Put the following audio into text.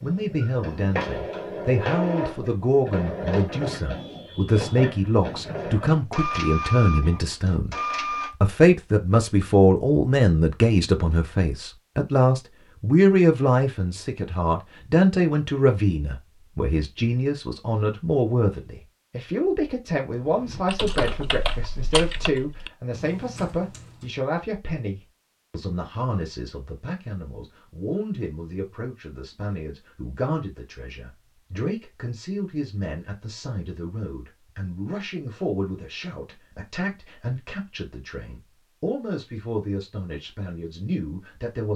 When they beheld Dante, they howled for the Gorgon Medusa with the snaky locks to come quickly and turn him into stone, a fate that must befall all men that gazed upon her face. At last, weary of life and sick at heart, Dante went to Ravenna, where his genius was honoured more worthily. If you will be content with 1 slice of bread for breakfast instead of 2, and the same for supper, you shall have your penny. And the harnesses of the pack animals warned him of the approach of the Spaniards who guarded the treasure. Drake concealed his men at the side of the road, and rushing forward with a shout, attacked and captured the train, almost before the astonished Spaniards knew that there was